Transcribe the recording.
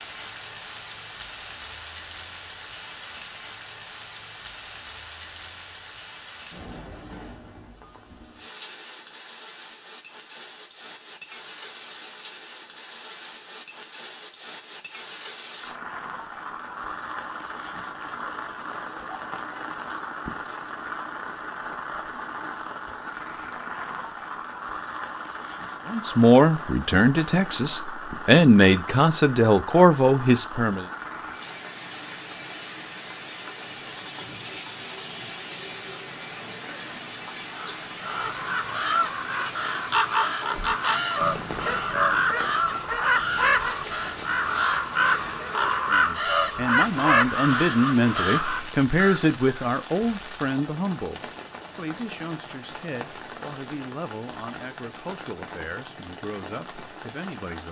Once more returned to Texas and made Casa del Corvo his permanent. And my mind, unbidden mentally, compares it with our old friend the Humboldt. This youngster's head ought to be level on agricultural affairs when he grows up, if anybody's